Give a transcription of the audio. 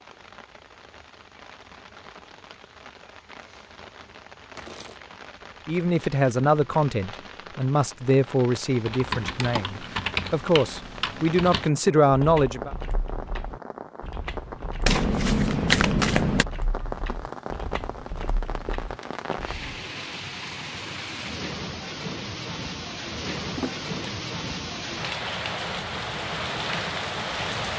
even if it has another content and must therefore receive a different name. Of course, we do not consider our knowledge about